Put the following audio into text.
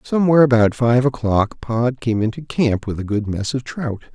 Somewhere about 5 o'clock, Pod came into camp with a good mess of trout.